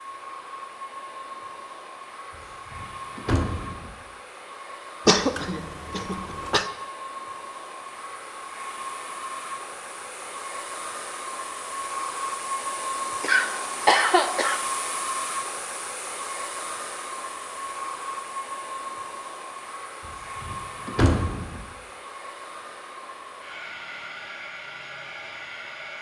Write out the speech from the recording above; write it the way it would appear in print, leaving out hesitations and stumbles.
(no speech)